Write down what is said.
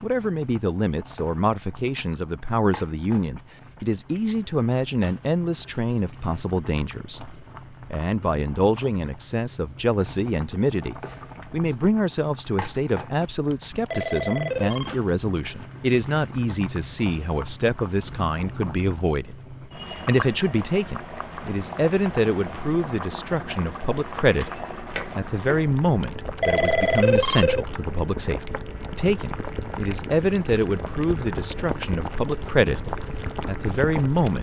Whatever may be the limits or modifications of the powers of the Union, it is easy to imagine an endless train of possible dangers. And by indulging in excess of jealousy and timidity, we may bring ourselves to a state of absolute skepticism and irresolution. It is not easy to see how a step of this kind could be avoided. And if it should be taken, it is evident that it would prove the destruction of public credit at the very moment that it was becoming essential to the public safety. It is evident that it would prove the destruction of public credit at the very moment